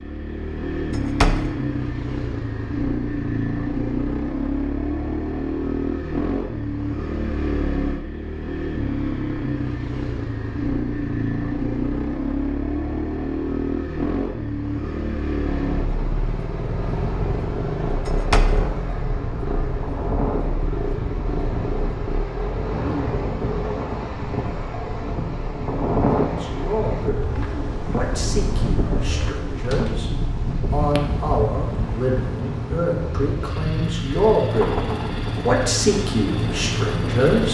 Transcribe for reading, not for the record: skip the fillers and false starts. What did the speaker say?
What seek you, strangers, on our living earth? Proclaims your will. What seek you, strangers?